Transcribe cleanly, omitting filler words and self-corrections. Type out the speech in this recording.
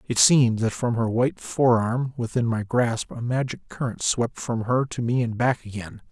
It seemed that from her white forearm within my grasp a magic current swept from her to me and back again.